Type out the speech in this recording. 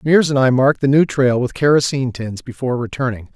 Mears and I marked the new trail with kerosene tins before returning.